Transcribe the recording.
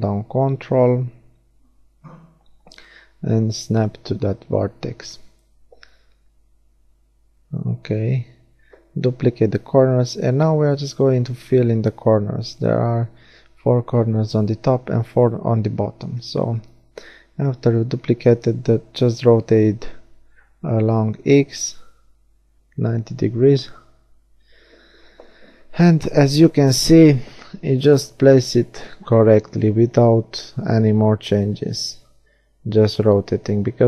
down Control and snap to that vertex. Okay, duplicate the corners, and now we are just going to fill in the corners. There are 4 corners on the top and 4 on the bottom. So after you duplicated that, just rotate along X 90 degrees, and as you can see, it just places it correctly without any more changes, just rotating, because